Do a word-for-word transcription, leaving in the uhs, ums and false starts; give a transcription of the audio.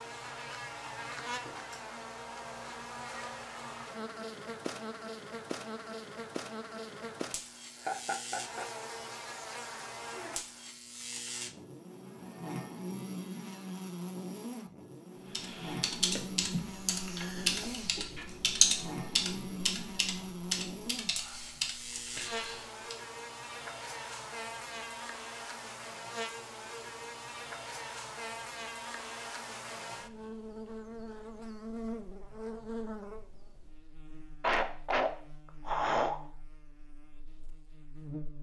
(no speech)